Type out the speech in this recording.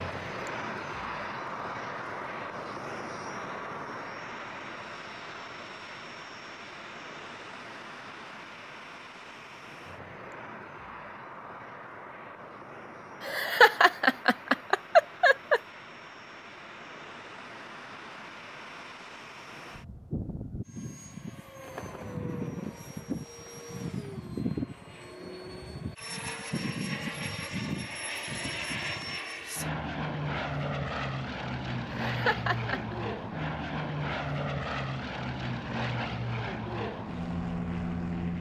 (no speech)